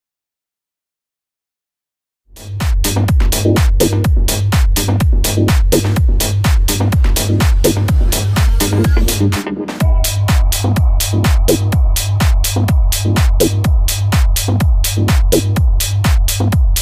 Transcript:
(no speech)